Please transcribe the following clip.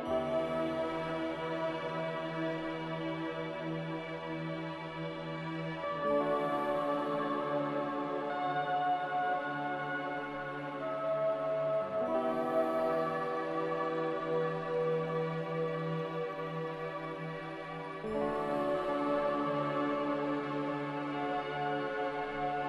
(no speech)